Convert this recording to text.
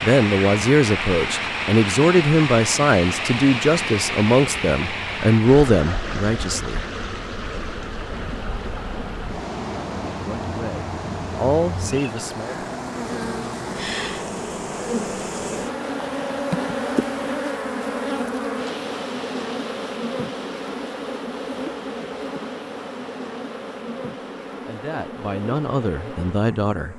Then the wazirs approached, and exhorted him by signs to do justice amongst them, and rule them righteously. All save the small. And that by none other than thy daughter.